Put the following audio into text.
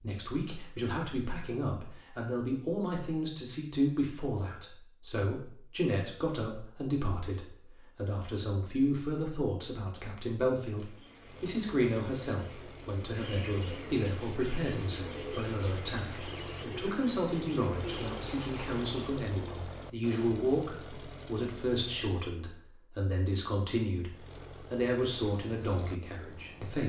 Next week we shall have to be packing up, and there'll be all my things to see to before that." So Jeanette got up and departed, and after some few further thoughts about Captain Bellfield, Mrs. Greenow herself went to her bedroom. He therefore prepared himself for another attack, and took himself into Norwich without seeking counsel from anyone. The usual walk was at first shortened, and then discontinued, and the air was sought in a donkey carriage.